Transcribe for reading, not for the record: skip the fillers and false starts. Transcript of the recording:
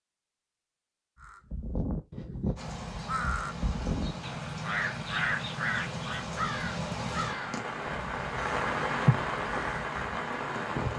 (no speech)